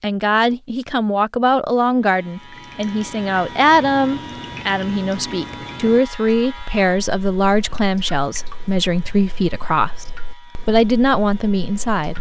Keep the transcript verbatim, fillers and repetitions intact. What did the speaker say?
And God, he come walk about a long garden, and he sing out, Adam! Adam he no speak. Two or three pairs of the large clamshells, measuring three feet across. But I did not want the meat inside.